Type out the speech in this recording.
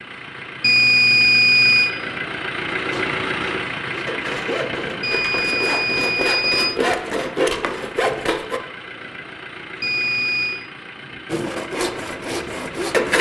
(no speech)